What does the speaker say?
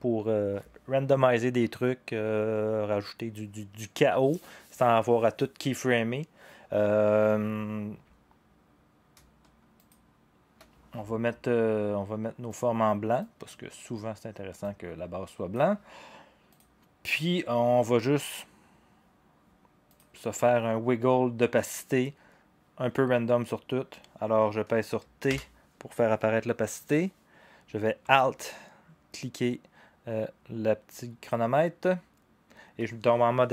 pour randomiser des trucs, rajouter du chaos, sans avoir à tout keyframer. On va mettre nos formes en blanc, parce que souvent c'est intéressant que la base soit blanc. Puis on va juste se faire un wiggle d'opacité, un peu random sur tout. Alors je pèse sur T pour faire apparaître l'opacité. Je vais Alt, cliquer le petit chronomètre, et je tombe en mode